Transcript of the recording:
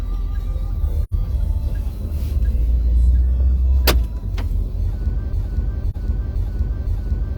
(no speech)